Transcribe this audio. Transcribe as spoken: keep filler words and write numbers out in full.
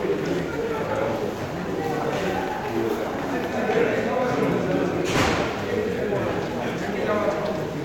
(no speech)